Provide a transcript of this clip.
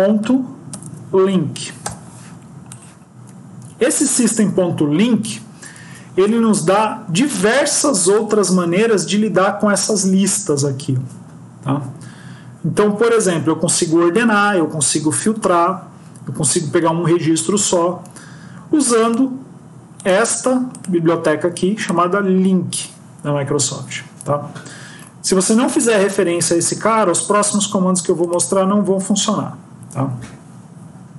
system.link. Esse system.link ele nos dá diversas outras maneiras de lidar com essas listas aqui, tá? Então, por exemplo, eu consigo ordenar, eu consigo filtrar, eu consigo pegar um registro só, usando esta biblioteca aqui, chamada link da Microsoft, tá? Se você não fizer referência a esse cara, os próximos comandos que eu vou mostrar não vão funcionar, tá?